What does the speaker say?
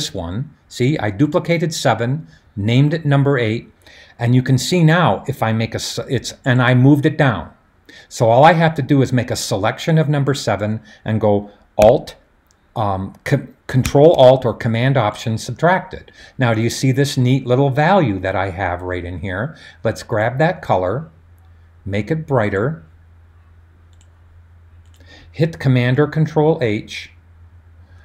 this one. See, I duplicated 7, named it number 8, and you can see now if I make and I moved it down. So all I have to do is make a selection of number 7 and go Control Alt or Command Option subtracted. Now do you see this neat little value that I have right in here? Let's grab that color, make it brighter, hit Command or Control H,